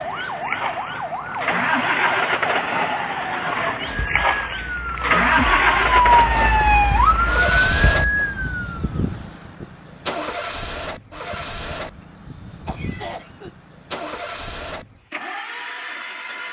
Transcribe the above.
(no speech)